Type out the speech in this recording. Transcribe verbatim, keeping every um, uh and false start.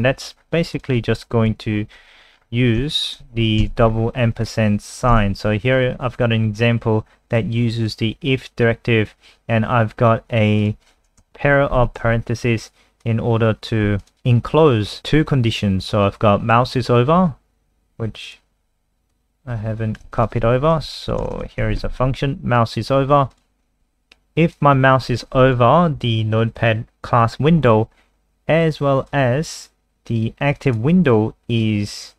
That's basically just going to use the double ampersand sign. So here I've got an example that uses the if directive, and I've got a pair of parentheses in order to enclose two conditions. So I've got mouse is over, which I haven't copied over. So here is a function, mouse is over. If my mouse is over the Notepad class window, as well as the active window is